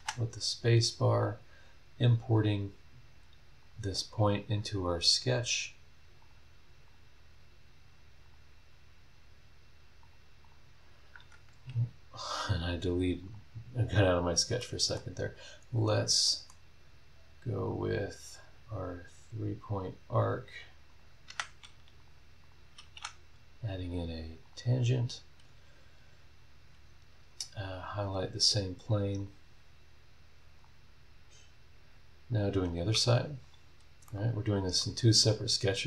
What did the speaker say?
with the space bar, importing this point into our sketch. And I got out of my sketch for a second there. Let's go with our 3-point arc, adding in a tangent, highlight the same plane. Now doing the other side. All right, we're doing this in 2 separate sketches.